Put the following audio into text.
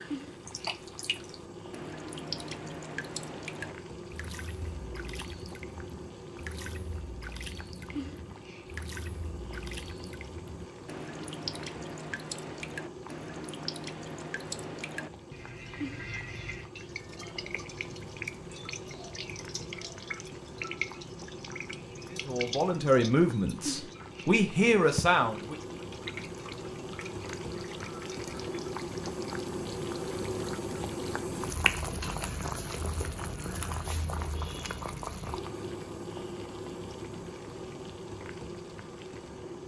Or voluntary movements. We hear a sound.